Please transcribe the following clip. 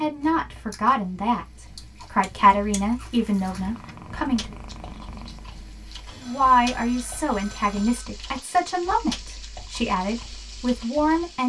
"I had not forgotten that," cried Katerina Ivanovna, coming to me. "Why are you so antagonistic at such a moment?" she added, with warm and